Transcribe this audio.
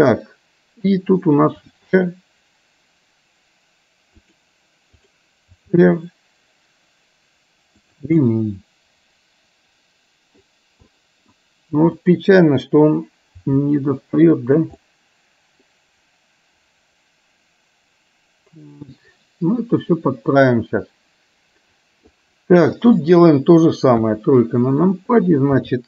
Так, и тут у нас ремень. Ну вот печально, что он не достает, да? Ну это все подправим сейчас. Так, тут делаем то же самое. Тройка на нампаде, значит,